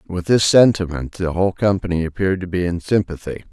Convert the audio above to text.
With this sentiment, the whole company appeared to be in sympathy.